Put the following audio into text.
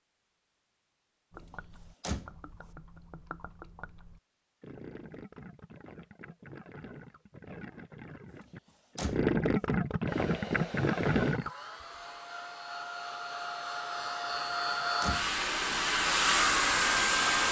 (no speech)